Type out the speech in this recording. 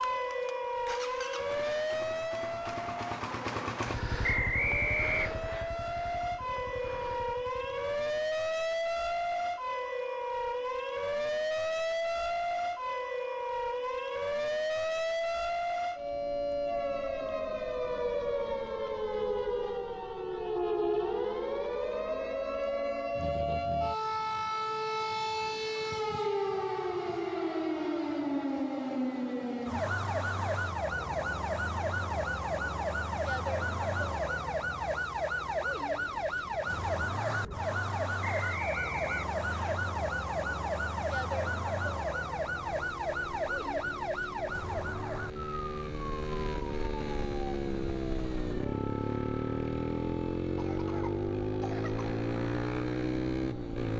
(no speech)